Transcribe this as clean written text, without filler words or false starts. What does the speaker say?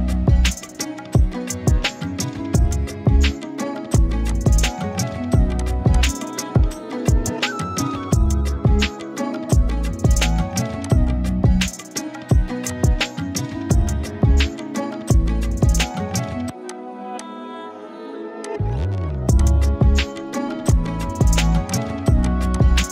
(no speech)